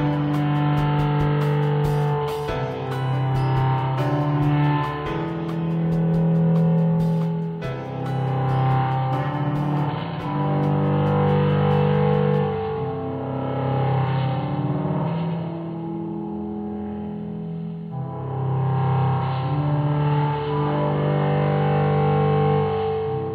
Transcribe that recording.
(no speech)